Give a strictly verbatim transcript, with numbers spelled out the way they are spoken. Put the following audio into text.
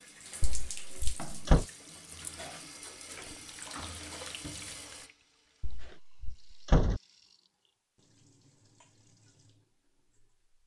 (no speech)